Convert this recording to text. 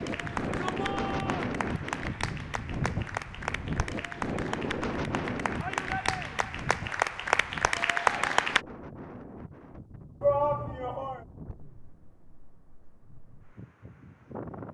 (no speech)